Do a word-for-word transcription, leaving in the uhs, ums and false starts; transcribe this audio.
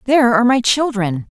There are my children.